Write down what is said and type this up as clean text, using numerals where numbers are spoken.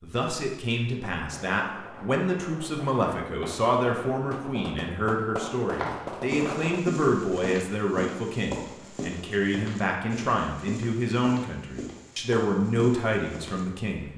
Thus it came to pass that, when the troops of Malefico saw their former queen and heard her story, they acclaimed the bird boy as their rightful king, and carried him back in triumph into his own country. There were no tidings from the king,